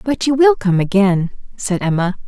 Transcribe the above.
"But you will come again," said Emma.